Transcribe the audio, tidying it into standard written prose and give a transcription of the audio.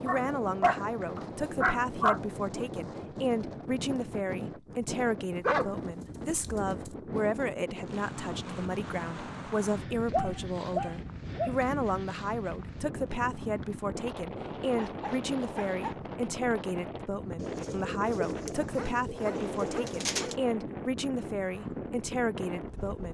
He ran along the high road, took the path he had before taken, and, reaching the ferry, interrogated the boatman. This glove, wherever it had not touched the muddy ground, was of irreproachable odor. He ran along the high road, took the path he had before taken, and, reaching the ferry, interrogated the boatman. On the high road, took the path he had before taken, and, reaching the ferry, interrogated the boatman.